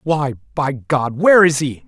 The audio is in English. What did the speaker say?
Why, by God, where is he?